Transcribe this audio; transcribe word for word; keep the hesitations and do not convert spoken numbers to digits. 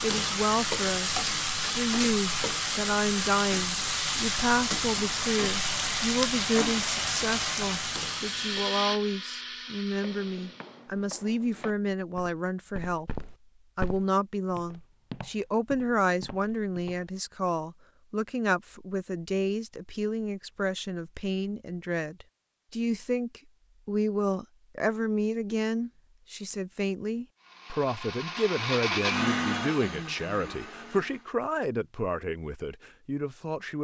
It is well for us, for you, that I am dying. Your path will be clear. You will be good and successful, but you will always remember me. I must leave you for a minute while I run for help. I will not be long." She opened her eyes wonderingly at his call, looking up with a dazed, appealing expression of pain and dread. "Do you think we will ever meet again?" she said faintly. "Profit and give it her again, you'd be doing a charity, for she cried at parting with it. You'd have thought she